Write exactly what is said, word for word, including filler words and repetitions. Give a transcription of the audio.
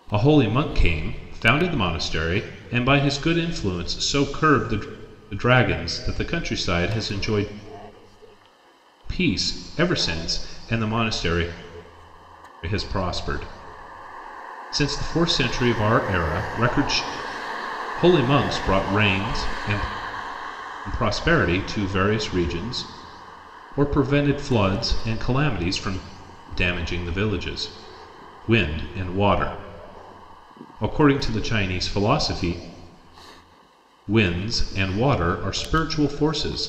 A holy monk came, founded the monastery, and by his good influence so curbed the, the dragons that the countryside has enjoyed peace ever since, and the monastery has prospered. Since the fourth century of our era, records holy monks brought rains and prosperity to various regions, or prevented floods and calamities from damaging the villages, wind and water. According to the Chinese philosophy, winds and water are spiritual forces